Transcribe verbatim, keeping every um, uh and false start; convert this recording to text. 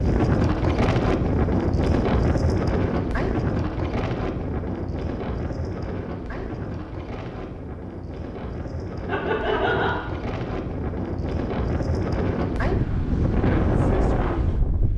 (no speech)